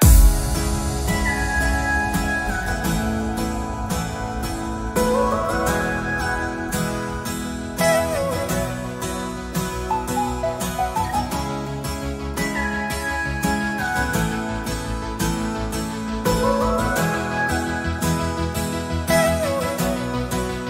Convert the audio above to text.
(no speech)